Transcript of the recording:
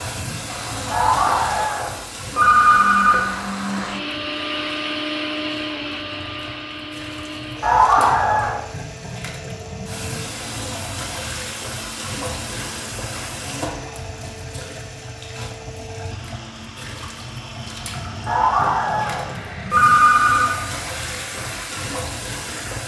(no speech)